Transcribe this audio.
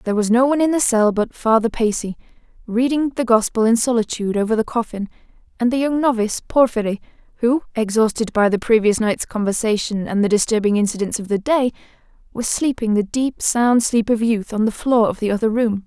There was no one in the cell but Father Pacey, reading the Gospel in solitude over the coffin, and the young novice, Porphyry, who, exhausted by the previous night's conversation and the disturbing incidents of the day, was sleeping the deep, sound sleep of youth on the floor of the other room.